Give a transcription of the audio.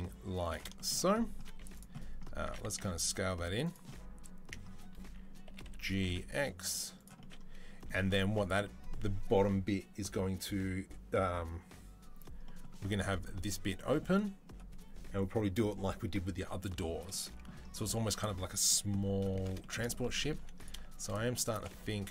like so. Let's kind of scale that in. GX, and then what the bottom bit is going to, we're going to have this bit open, and we'll probably do it like we did with the other doors. So it's almost kind of like a small transport ship. So I am starting to think